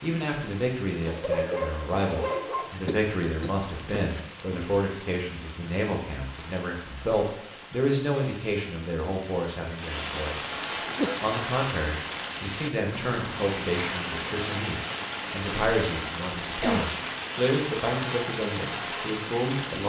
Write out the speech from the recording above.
Even after the victory they obtained on their arrival, and a victory there must have been, for the fortifications of the naval camp could never have been built, there is no indication of their whole force having been employed. On the contrary, they seem to have turned to cultivation of the Chersonese, and to piracy from London to Paris. Later the banquet of his ending, he informed that